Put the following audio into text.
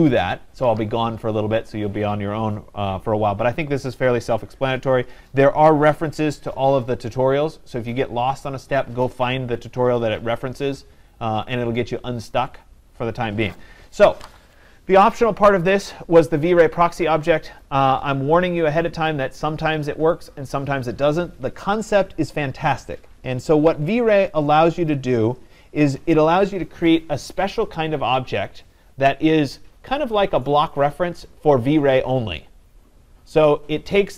that. So I'll be gone for a little bit, so you'll be on your own for a while. But I think this is fairly self-explanatory. There are references to all of the tutorials. So if you get lost on a step, go find the tutorial that it references, and it'll get you unstuck for the time being. So the optional part of this was the V-Ray proxy object. I'm warning you ahead of time that sometimes it works and sometimes it doesn't. The concept is fantastic. And so what V-Ray allows you to do is it allows you to create a special kind of object that is kind of like a block reference for V-Ray only. So it takes